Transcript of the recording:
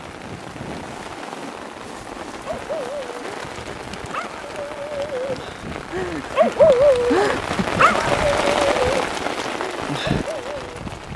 (no speech)